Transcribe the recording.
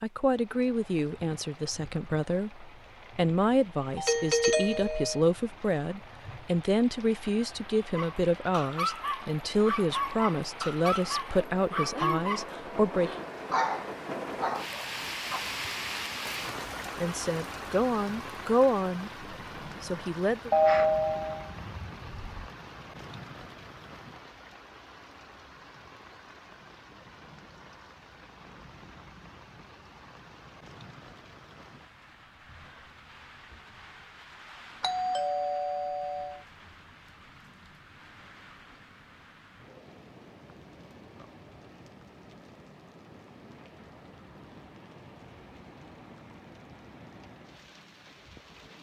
"I quite agree with you," answered the second brother, "and my advice is to eat up his loaf of bread, and then to refuse to give him a bit of ours until he has promised to let us put out his eyes or break." And said, "Go on, go on." So he led them.